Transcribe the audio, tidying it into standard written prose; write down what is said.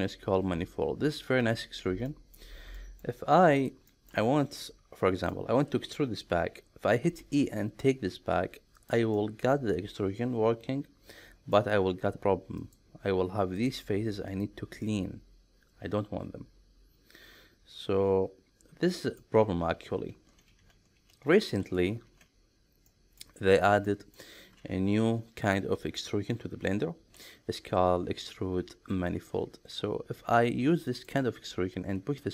is called manifold. This is very nice extrusion. If I want, for example, I want to extrude this back. If I hit E and take this back, I will get the extrusion working, but I will get a problem. I will have these faces I need to clean. I don't want them. So this is a problem actually. Recently, they added a new kind of extrusion to the Blender. It's called extrude manifold. So if I use this kind of extrusion and push this